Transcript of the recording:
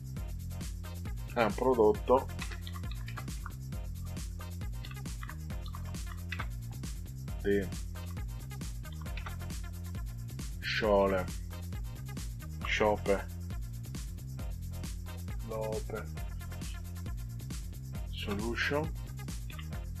è un prodotto di Lope Solution